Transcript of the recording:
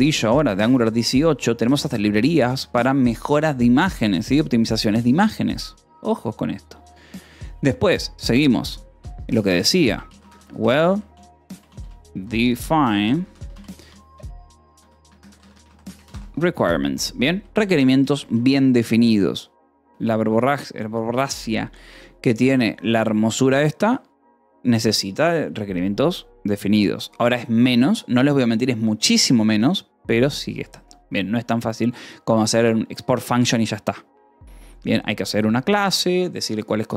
Ahora de Angular 18 tenemos hasta librerías para mejoras de imágenes y optimizaciones de imágenes. Ojos con esto. Después, seguimos. Lo que decía. Well define requirements. Bien, requerimientos bien definidos. La verborracia que tiene la hermosura esta necesita requerimientos definidos. Ahora es menos, no les voy a mentir, es muchísimo menos, pero sigue estando. Bien, no es tan fácil como hacer un export function y ya está. Bien, hay que hacer una clase, decirle cuáles cosas